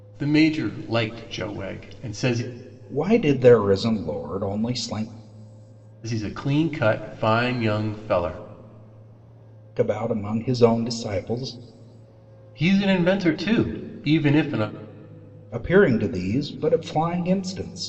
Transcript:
The Major liked Joe Wegg and says, "Why did their risen Lord only slink? He's a clean-cut, fine young feller about among his own disciples. He's an inventor too, even if appearing to these but at flying instants.